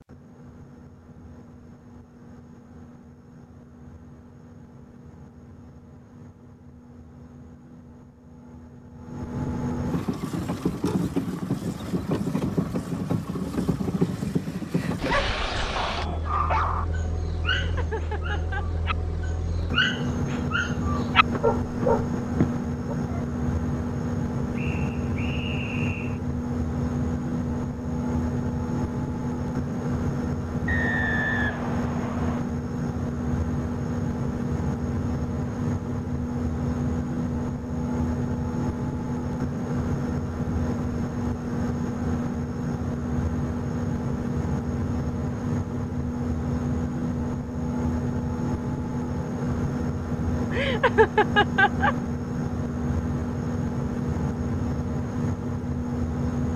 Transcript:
(no speech)